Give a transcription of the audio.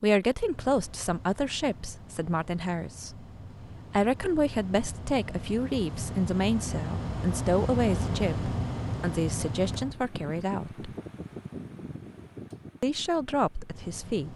"We are getting close to some other ships," said Martin Harris. "I reckon we had best take a few reefs in the mainsail and stow away the jib," and these suggestions were carried out. The shell dropped at his feet,